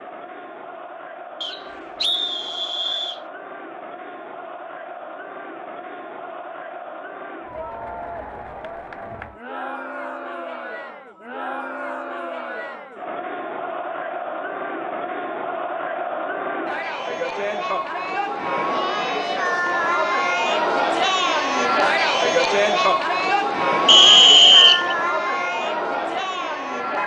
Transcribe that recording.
Attention.